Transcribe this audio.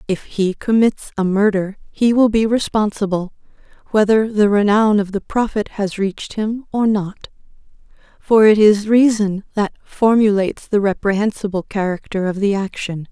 If he commits a murder, he will be responsible, whether the renown of the prophet has reached him or not. For it is reason that formulates the reprehensible character of the action,